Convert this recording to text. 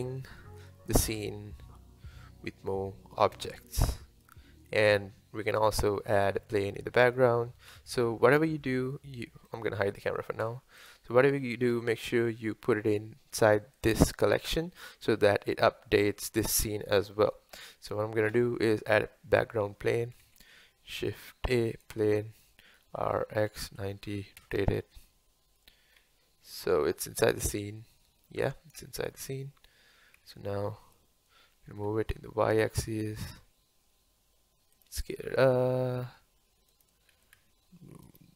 the scene with more objects, and we can also add a plane in the background. So whatever you do, I'm gonna hide the camera for now. So whatever you do, make sure you put it inside this collection so that it updates this scene as well. So what I'm gonna do is add a background plane, Shift A, plane, RX 90, rotate it. So it's inside the scene. Yeah, it's inside the scene. So now move it in the y-axis, scale it up,